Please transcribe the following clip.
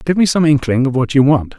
Give me some inkling of what you want.